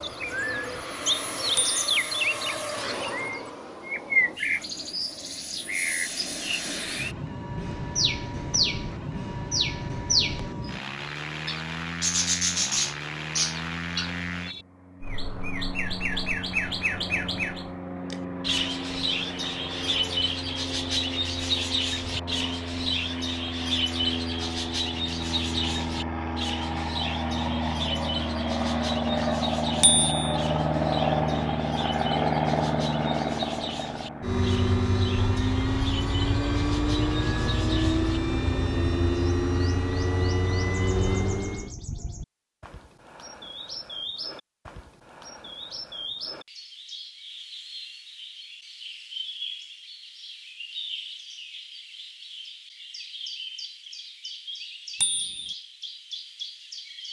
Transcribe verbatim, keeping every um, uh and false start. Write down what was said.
(no speech)